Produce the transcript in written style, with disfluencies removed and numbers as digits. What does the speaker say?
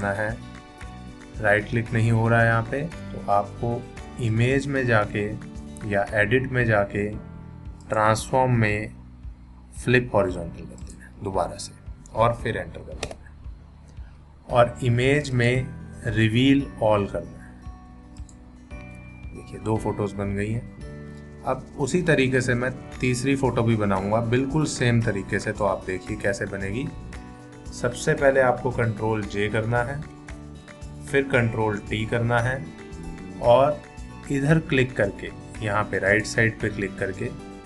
है। Right click नहीं हो रहा है यहाँ पे, तो आपको इमेज में जाके या एडिट में जाके ट्रांसफॉर्म में फ्लिप हॉरिजॉन्टल कर देना है दोबारा से और फिर एंटर कर देना है और इमेज में रिवील ऑल करना है। देखिए 2 फोटोज बन गई हैं। अब उसी तरीके से मैं तीसरी फोटो भी बनाऊंगा बिल्कुल सेम तरीके से, तो आप देखिए कैसे बनेगी। सबसे पहले आपको कंट्रोल J करना है, फिर कंट्रोल T करना है और इधर क्लिक करके यहाँ पे राइट साइड पे क्लिक करके